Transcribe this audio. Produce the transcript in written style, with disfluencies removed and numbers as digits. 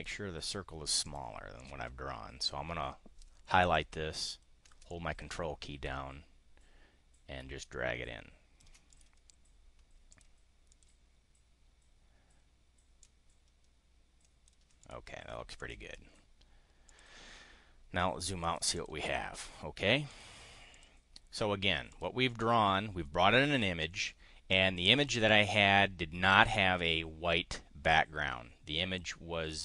make sure the circle is smaller than what I've drawn. So I'm going to highlight this, hold my control key down, and just drag it in. Okay, that looks pretty good. Now let's zoom out and see what we have. Okay, so again, what we've drawn, we've brought in an image, and the image that I had did not have a white background. The image was